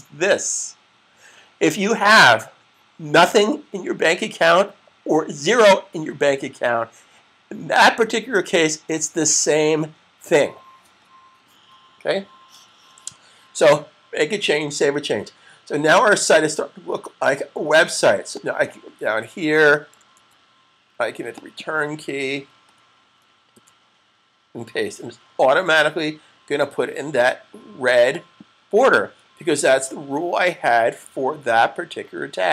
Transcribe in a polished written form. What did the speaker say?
this. If you have nothing in your bank account or zero in your bank account, in that particular case, it's the same thing. Okay? So make a change, save a change. So now our site is starting to look like a website. So now down here, I can hit the return key and paste. And it's automatically going to put in that red border because that's the rule I had for that particular tag.